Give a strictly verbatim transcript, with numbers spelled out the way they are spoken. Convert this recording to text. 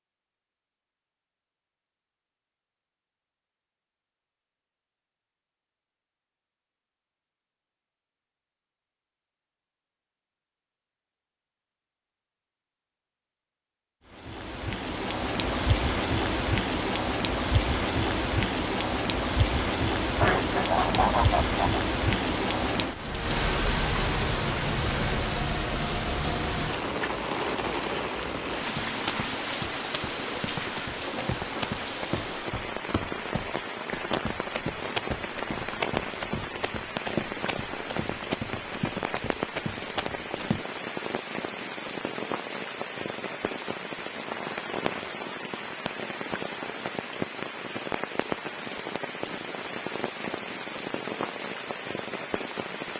(no speech)